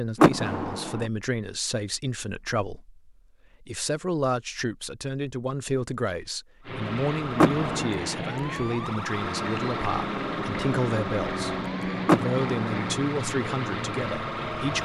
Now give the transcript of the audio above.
of these animals for their madrinas saves infinite trouble. If several large troops are turned into one field to graze, in the morning the muleteers have only to lead the madrinas a little apart and tinkle their bells. Although there may be 200 or 300 together, each